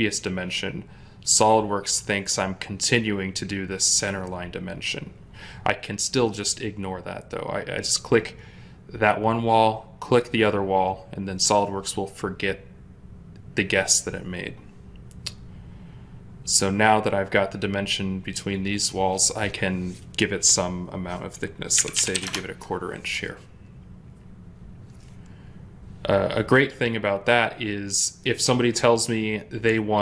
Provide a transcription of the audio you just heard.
previous dimension, SOLIDWORKS thinks I'm continuing to do this centerline dimension. I can still just ignore that though. I just click that one wall, click the other wall, and then SOLIDWORKS will forget the guess that it made. So now that I've got the dimension between these walls, I can give it some amount of thickness. Let's say we give it 1/4 inch here. A great thing about that is if somebody tells me they want